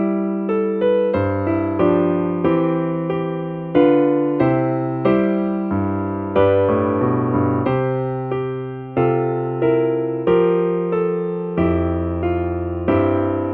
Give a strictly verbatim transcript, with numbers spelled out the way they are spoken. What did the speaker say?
(no speech)